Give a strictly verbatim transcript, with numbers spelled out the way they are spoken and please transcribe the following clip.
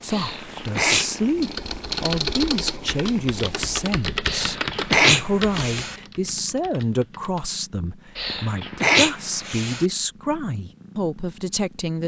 soft asleep of these changes of sense, and Hōrai discerned across them, might thus be described. Hope of detecting the